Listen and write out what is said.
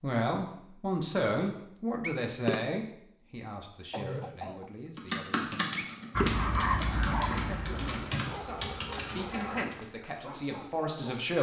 "Well, one sir, what do they say?" he asked the Sheriff languidly as the other returned. "Be content with the captaincy of the Foresters of Sherwood.